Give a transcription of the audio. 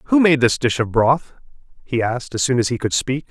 "Who made this dish of broth?" he asked as soon as he could speak.